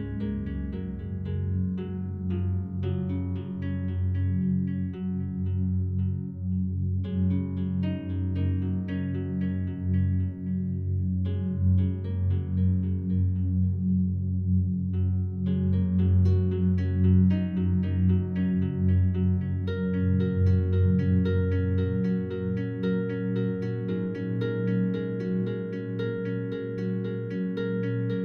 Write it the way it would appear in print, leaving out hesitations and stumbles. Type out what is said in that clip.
(no speech)